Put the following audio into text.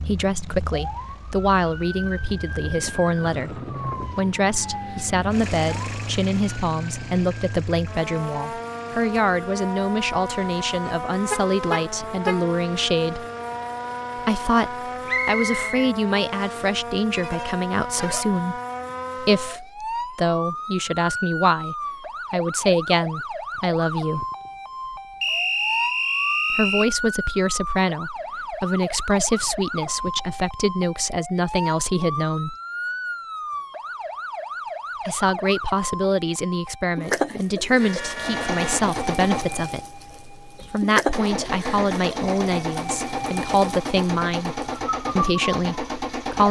He dressed quickly, the while reading repeatedly his foreign letter. When dressed, he sat on the bed, chin in his palms, and looked at the blank bedroom wall. Her yard was a gnomish alternation of unsullied light and alluring shade. I was afraid you might add fresh danger by coming out so soon. If, though, you should ask me why, I would say again, I love you. Her voice was a pure soprano, of an expressive sweetness which affected Noakes as nothing else he had known. I saw great possibilities in the experiment, and determined to keep for myself the benefits of it. From that point, I followed my own ideas, and called the thing mine, impatiently,